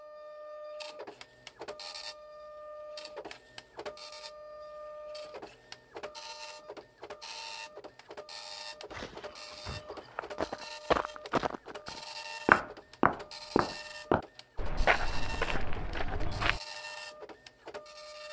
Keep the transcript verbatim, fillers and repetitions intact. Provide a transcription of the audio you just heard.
(no speech)